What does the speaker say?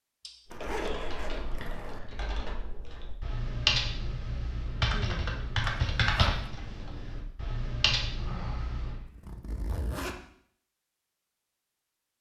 (no speech)